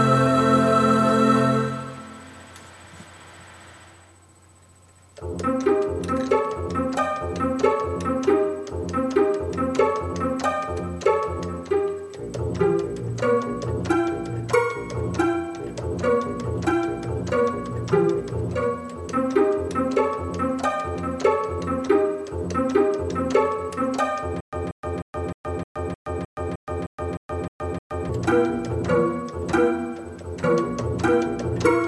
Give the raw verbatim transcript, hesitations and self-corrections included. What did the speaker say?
(no speech)